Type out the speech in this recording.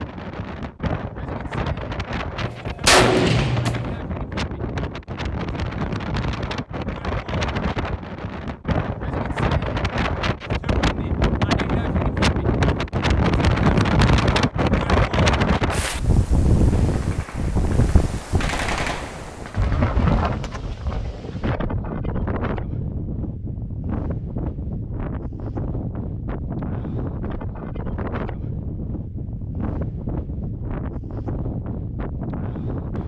(no speech)